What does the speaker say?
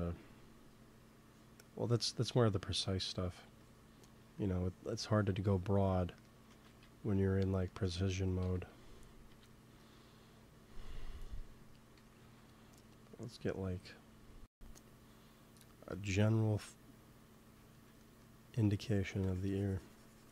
well, that's more of the precise stuff. You know, it's hard to go broad when you're in like precision mode. Let's get like a general indication of the ear.